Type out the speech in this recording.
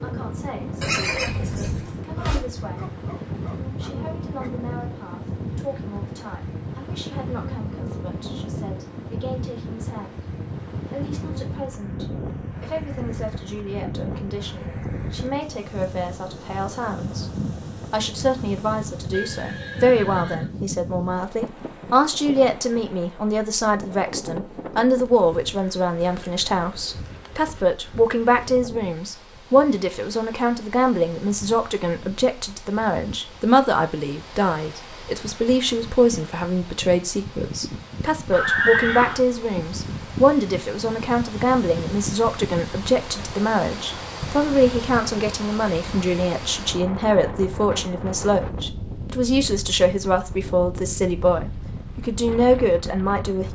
I can't say, said Ruth breathlessly. Come along this way. She hurried along the narrow path, talking all the time. I wish you had not come, Cuthbert, she said, again taking his hand. At least not at present. If everything is left to Juliet unconditionally, she may take her affairs out of Hale's hands. I should certainly advise her to do so. Very well, then, he said more mildly. Ask Juliet to meet me on the other side of the Rexton, under the wall which runs around the unfinished house. Cuthbert, walking back to his rooms, wondered if it was on account of the gambling that Mrs. Octagon objected to the marriage. The mother, I believe, died. It was believed she was poisoned for having betrayed secrets. Cuthbert, walking back to his rooms, wondered if it was on account of the gambling that Mrs. Octagon objected to the marriage. Probably he counts on getting the money from Juliet should she inherit the fortune of Miss Loach. It was useless to show his wrath before this silly boy, who could do no good and might do